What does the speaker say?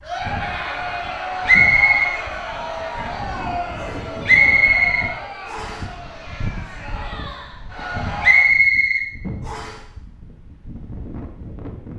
(no speech)